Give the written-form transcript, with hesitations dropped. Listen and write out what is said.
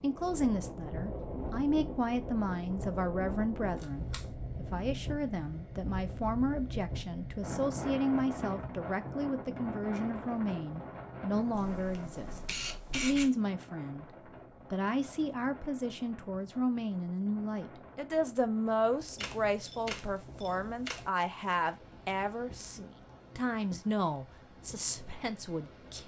In closing this letter, I may quiet the minds of our reverend brethren if I assure them that my former objection to associating myself directly with the conversion of Romayne no longer exists. It means, my friend, that I see our position towards Romayne in a new light. It is the most graceful performance I have ever seen. Times, no. Suspense would